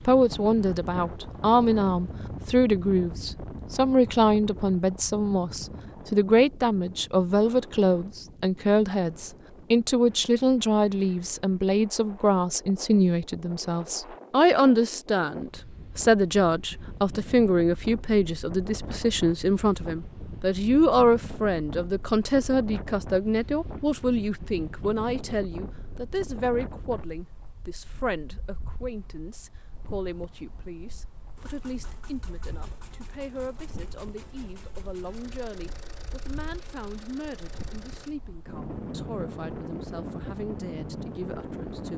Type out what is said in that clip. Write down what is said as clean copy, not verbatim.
Poets wandered about, arm in arm, through the groves; some reclined upon beds of moss, to the great damage of velvet clothes and curled heads, into which little dried leaves and blades of grass insinuated themselves. "I understand," said the judge, after fingering a few pages of the dispositions in front of him, "that you are a friend of the Contessa di Castagneto. What will you think when I tell you that this very Quadling, this friend, acquaintance, call him what you please, but at least intimate enough to pay her a visit on the eve of a long journey, was the man found murdered in the sleeping car?" He was horrified with himself for having dared to give utterance to